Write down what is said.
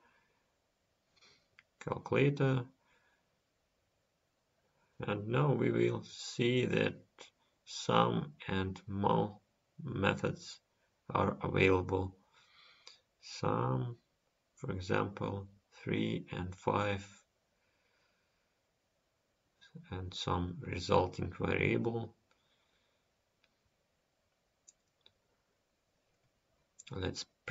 calculator. And now we will see that sum and mul methods are available. Sum, for example, 3 and 5, and some resulting variable. Let's